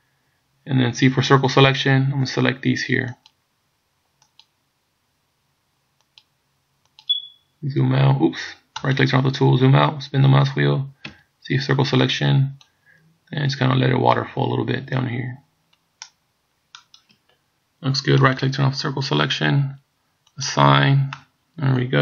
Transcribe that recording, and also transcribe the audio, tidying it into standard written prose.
And then see for circle selection, I'm going to select these here. Zoom out. Oops. Right click, turn off the tool, zoom out, spin the mouse wheel, see circle selection, and just kind of let it waterfall a little bit down here. Looks good. Right click, turn off circle selection, assign. There we go.